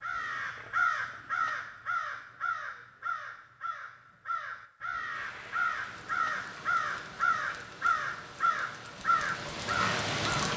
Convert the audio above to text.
(no speech)